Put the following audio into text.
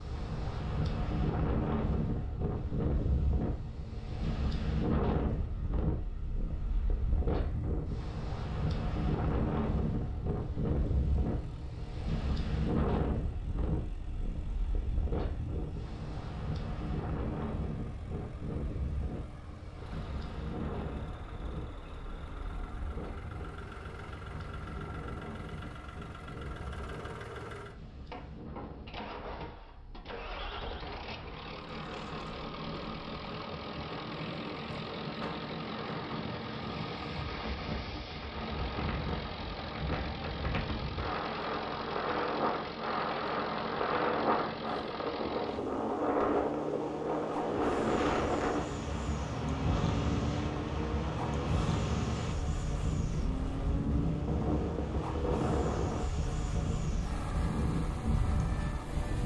(no speech)